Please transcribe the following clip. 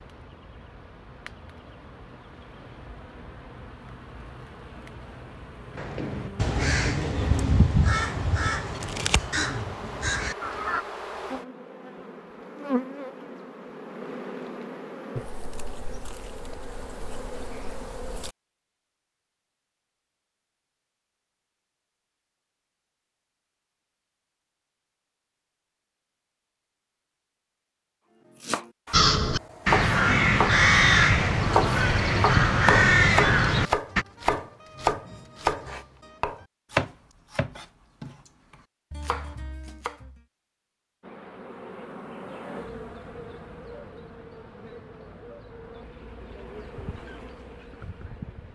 (no speech)